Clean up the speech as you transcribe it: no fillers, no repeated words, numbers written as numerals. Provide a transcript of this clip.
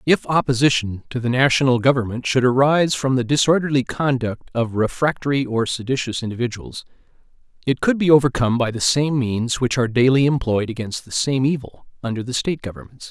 If opposition to the national government should arise from the disorderly conduct of refractory or seditious individuals, it could be overcome by the same means which are daily employed against the same evil under the state governments.